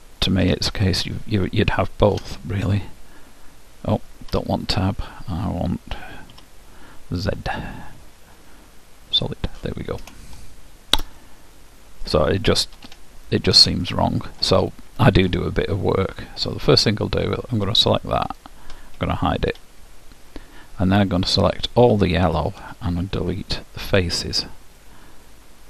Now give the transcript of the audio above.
to me it's a case you'd have both, really. Oh, don't want tab, I want Z. Solid, there we go. So it just seems wrong. So I do a bit of work. So the first thing I'll do, I'm going to select that, I'm going to hide it, and then I'm going to select all the yellow and delete the faces.